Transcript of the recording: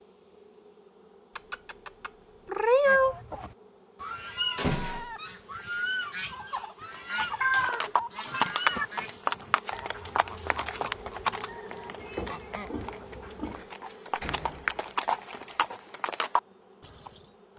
(no speech)